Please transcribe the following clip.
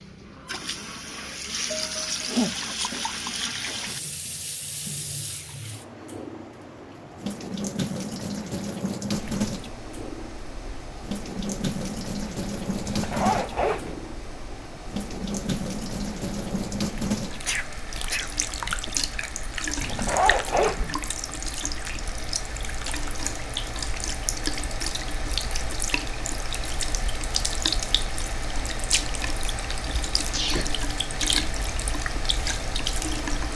(no speech)